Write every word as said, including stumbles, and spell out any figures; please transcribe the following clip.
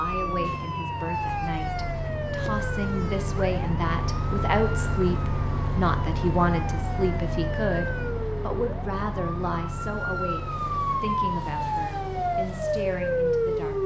lie awake in his berth at night, tossing this way and that, without sleep, not that he wanted to sleep if he could, but would rather lie so awake, thinking about her, and staring into the darkness.